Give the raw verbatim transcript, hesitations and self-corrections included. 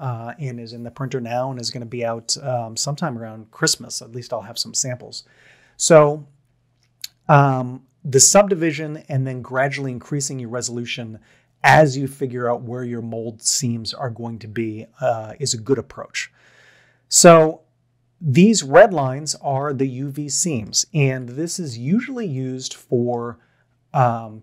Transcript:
uh, and is in the printer now and is going to be out um, sometime around Christmas. At least I'll have some samples. So um, the subdivision and then gradually increasing your resolution as you figure out where your mold seams are going to be uh, is a good approach. So these red lines are the U V seams, and this is usually used for um,